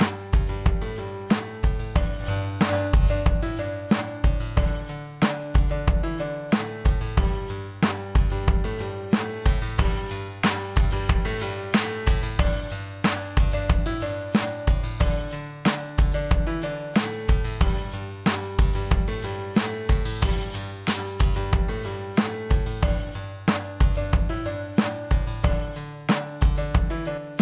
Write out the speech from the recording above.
(no speech)